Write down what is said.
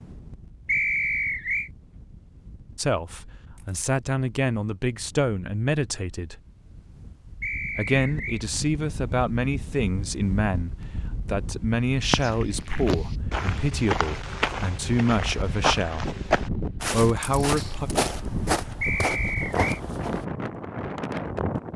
and sat down again on the big stone and meditated. Again, it deceiveth about many things in man, that many a shell is poor and pitiable, and too much of a shell. Oh, how